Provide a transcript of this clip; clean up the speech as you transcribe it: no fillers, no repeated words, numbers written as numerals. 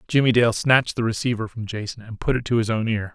Jimmie Dale snatched the receiver from Jason and put it to his own ear.